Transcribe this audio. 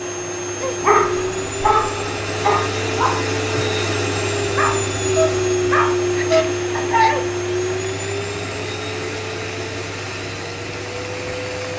(no speech)